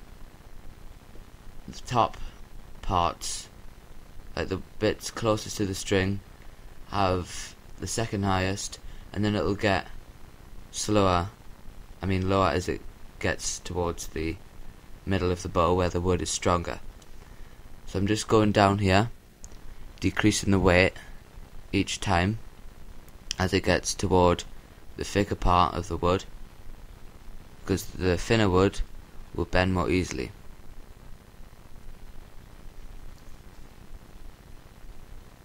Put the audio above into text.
the top parts, like the bits closest to the string, have the second highest, and then it'll get lower as it gets towards the middle of the bow where the wood is stronger. So I'm just going down here, decreasing the weight each time as it gets toward the thicker part of the wood, because the thinner wood will bend more easily.